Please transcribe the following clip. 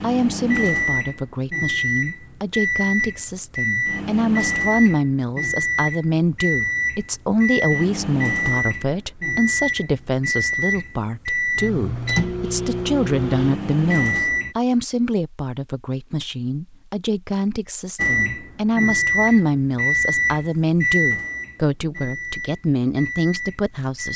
I am simply a part of a great machine, a gigantic system, and I must run my mills as other men do. It's only a wee small part of it, and such a defenseless little part, too. It's the children down at the mills. I am simply a part of a great machine, a gigantic system, and I must run my mills as other men do. Go to work to get men and things to put houses